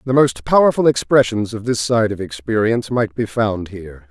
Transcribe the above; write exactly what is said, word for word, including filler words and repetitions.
The most powerful expressions of this side of experience might be found here.